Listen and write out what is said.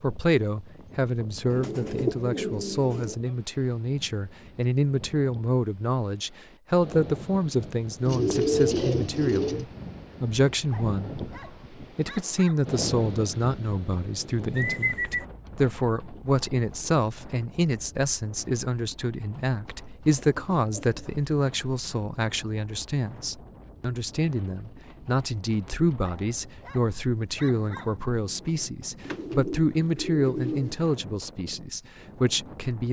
For Plato, having observed that the intellectual soul has an immaterial nature and an immaterial mode of knowledge, held that the forms of things known subsist immaterially. Objection 1. It would seem that the soul does not know bodies through the intellect. Therefore, what in itself and in its essence is understood in act is the cause that the intellectual soul actually understands. Understanding them, not indeed through bodies, nor through material and corporeal species, but through immaterial and intelligible species, which can be